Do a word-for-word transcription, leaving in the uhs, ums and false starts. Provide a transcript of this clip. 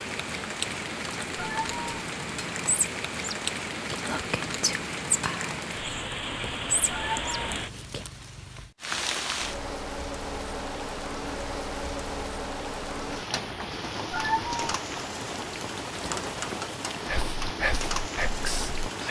Look into its eyes. See as well you can.